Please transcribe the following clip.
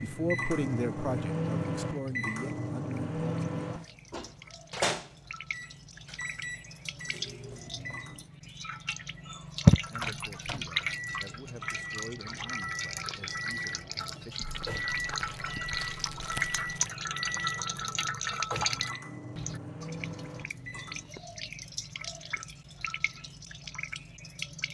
before putting their project of exploring the yet unknown parts and a torpedo that would have destroyed an ironclad as easily and efficiently.